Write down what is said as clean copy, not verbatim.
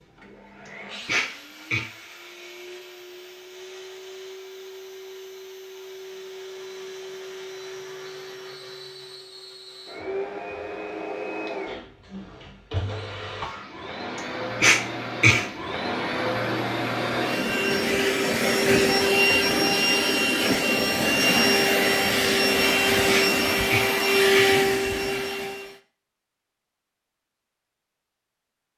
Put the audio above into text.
(no speech)